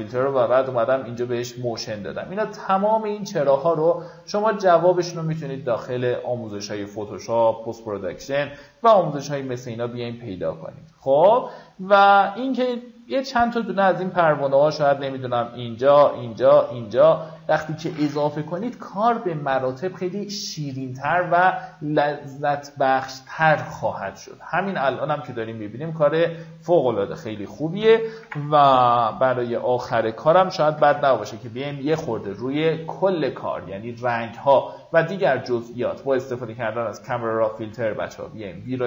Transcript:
و بعد اومدم اینجا بهش موشن دادم. اینا تمام این چراها رو شما جوابشون رو میتونید داخل آموزش‌های فتوشاپ، پست پروداکشن و آموزش‌های مثل اینا بیاین پیدا کنید. خب و اینکه یه چند تا دونه از این پروانه‌ها شاید نمیدونم اینجا وقتی که اضافه کنید کار به مراتب خیلی شیرین‌تر و لذت بخش‌تر خواهد شد. همین الانم که داریم می‌بینیم کار فوق‌العاده خیلی خوبیه و برای آخر کارم شاید بد نباشه که بیایم یه خورده روی کل کار، یعنی رنگ‌ها و دیگر جزئیات با استفاده کردن از کامرا فیلتر بچه‌ها بیایم